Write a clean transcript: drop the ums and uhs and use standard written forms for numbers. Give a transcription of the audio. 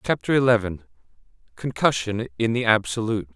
Chapter 11. Concussion in the Absolute.